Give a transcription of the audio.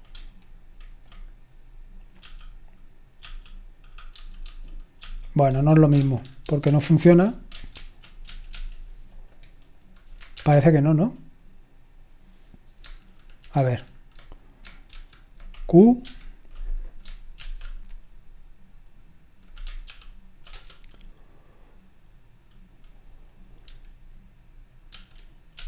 Bueno, no es lo mismo, porque no funciona. Parece que no, ¿no? A ver. Q.